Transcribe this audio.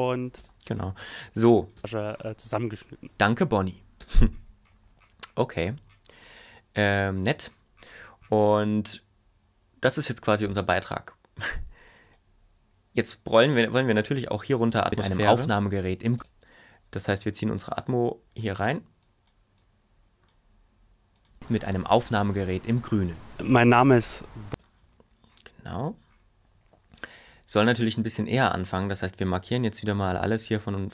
Und genau. So. Zusammengeschnitten. Danke, Bonnie. Okay. Nett. Und das ist jetzt quasi unser Beitrag. Jetzt wollen wir natürlich auch hier runter mit einem Aufnahmegerät. Das heißt, wir ziehen unsere Atmo hier rein. Mit einem Aufnahmegerät im Grünen. Mein Name ist... Genau. Soll natürlich ein bisschen eher anfangen. Das heißt, wir markieren jetzt wieder mal alles hier von